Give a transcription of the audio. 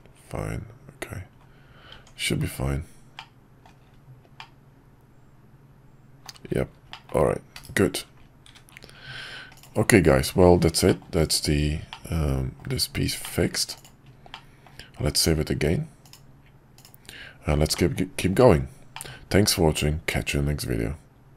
Fine, okay. Should be fine. Yep, alright, good. Okay guys, well that's it. That's the this piece fixed. Let's save it again. And let's keep going. Thanks for watching, catch you in the next video.